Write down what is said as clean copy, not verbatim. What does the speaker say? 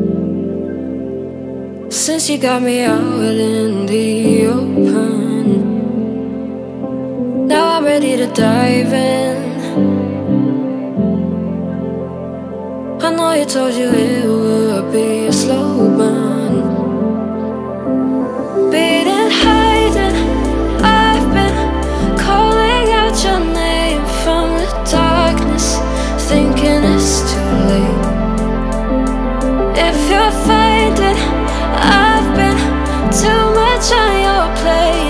Since you got me out in the open, now I'm ready to dive in. I know you told you it would be a slow burn, beating, hiding. I've been calling out your name from the darkness, thinking it's too late. If you're finding I've been too much on your plate,